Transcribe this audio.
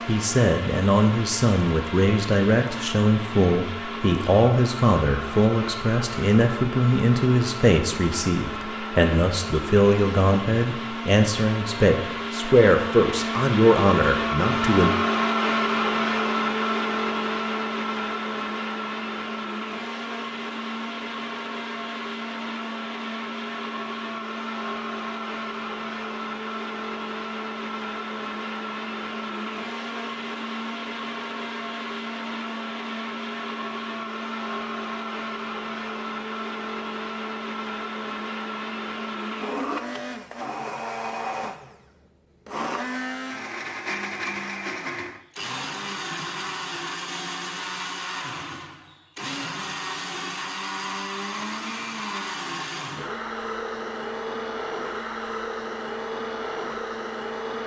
he said, and on his Son with rays direct shone full, he all his Father full expressed ineffably into his face received. And thus the filial Godhead answering spake, Swear first on your honor not to